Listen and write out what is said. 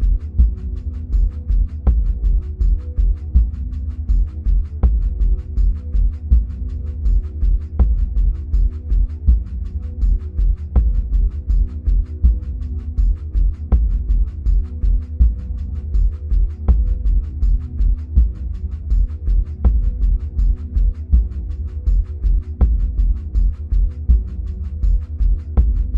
(no speech)